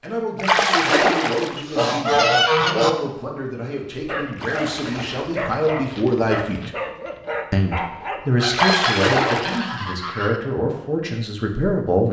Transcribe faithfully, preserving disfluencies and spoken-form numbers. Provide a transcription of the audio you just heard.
and I will gladly have the wealth of the earth, and all the plunder that I have taken in various cities shall be piled before thy feet. And there is scarce delay if anything to his character or fortunes is repairable